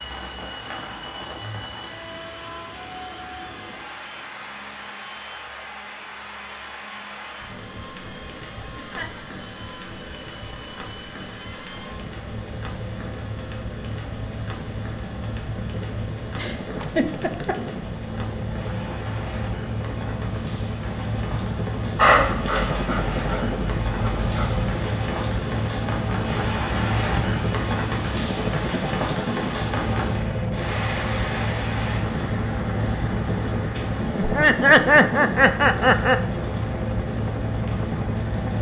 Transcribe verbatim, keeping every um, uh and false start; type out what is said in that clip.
(no speech)